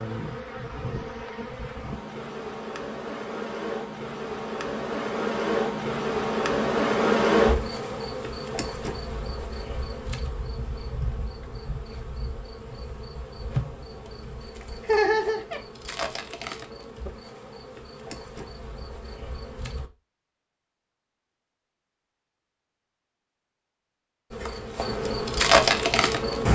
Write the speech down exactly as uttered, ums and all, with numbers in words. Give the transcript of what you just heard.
(no speech)